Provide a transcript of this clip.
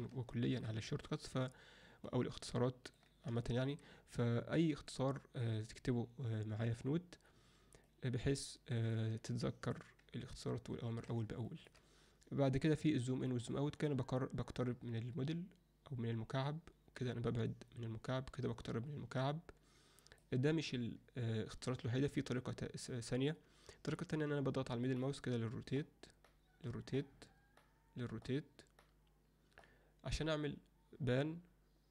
وكليا على الشورت كاتس او الاختصارات عامه يعني. فاي اختصار تكتبه معايا في نوت بحيث تتذكر الاختصارات والاوامر اول باول. بعد كده في الزوم ان والزوم اوت، كان بقترب من الموديل او من المكعب، كده انا ببعد من المكعب، كده بقترب من المكعب. ده مش الاختصارات الوحيده، في طريقه ثانيه. الطريقه الثانيه ان انا بضغط على الميدل ماوس كده للروتيت عشان اعمل بان